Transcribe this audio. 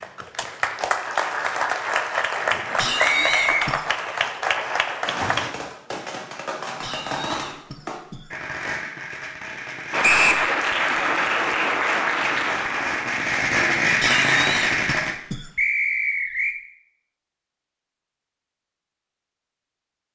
(no speech)